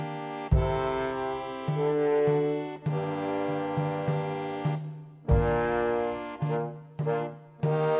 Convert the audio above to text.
(no speech)